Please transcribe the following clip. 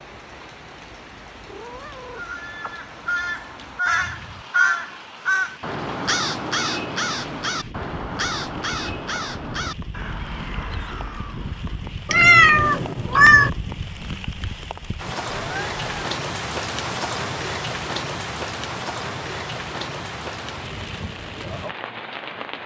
(no speech)